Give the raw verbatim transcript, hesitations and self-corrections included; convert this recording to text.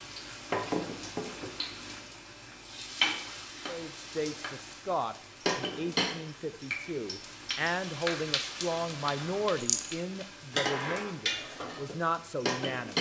States to Scott in eighteen fifty-two, and holding a strong minority in the remainder was not so unanimous.